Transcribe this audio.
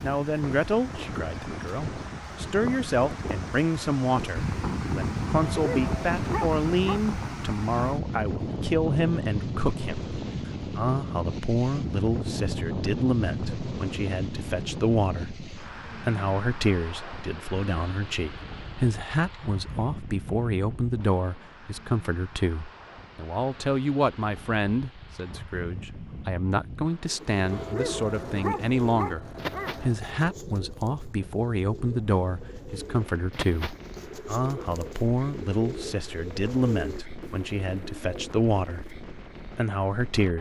"Now then, Gretel," she cried to the girl, "stir yourself and bring some water. Let Hansel be fat or lean, tomorrow I will kill him and cook him." Ah, how the poor little sister did lament when she had to fetch the water, and how her tears did flow down her cheek. His hat was off before he opened the door, his comforter too. "Now I'll tell you what, my friend," said Scrooge, "I am not going to stand this sort of thing any longer." His hat was off before he opened the door, his comforter too. Ah, how the poor little sister did lament when she had to fetch the water, and how her tears